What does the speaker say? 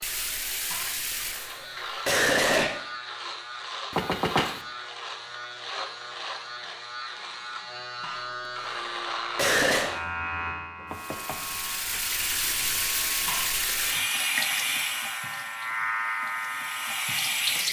(no speech)